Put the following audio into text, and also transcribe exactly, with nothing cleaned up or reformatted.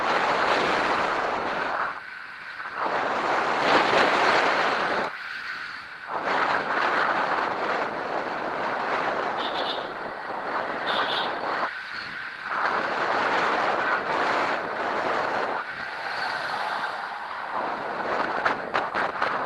(no speech)